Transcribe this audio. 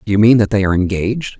You mean that they are engaged?